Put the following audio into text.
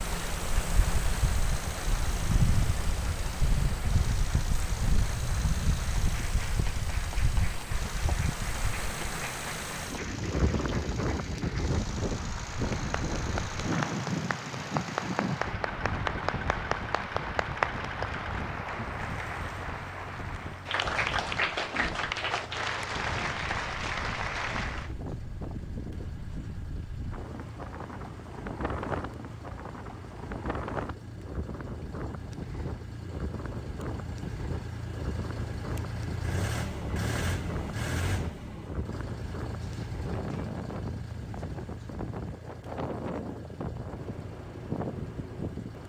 (no speech)